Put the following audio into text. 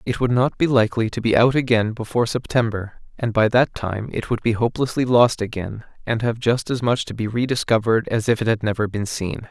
It would not be likely to be out again before September, and by that time it would be hopelessly lost again, and have just as much to be rediscovered as if it had never been seen.